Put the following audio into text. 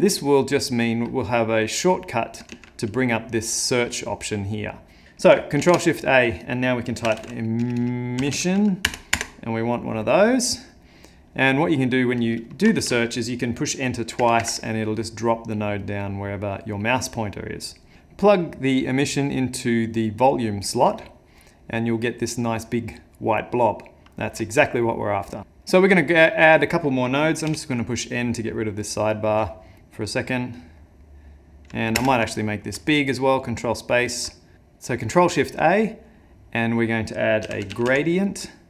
This will just mean we'll have a shortcut to bring up this search option here. So Control-Shift-A, and now we can type emission, and we want one of those. And what you can do when you do the search is you can push enter twice and it'll just drop the node down wherever your mouse pointer is. Plug the emission into the volume slot and you'll get this nice big white blob. That's exactly what we're after. So we're going to add a couple more nodes. I'm just going to push N to get rid of this sidebar for a second. And I might actually make this big as well, Control-Space. So Control-Shift-A, and we're going to add a gradient